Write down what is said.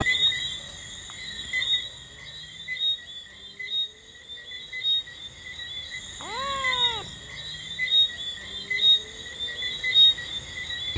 (no speech)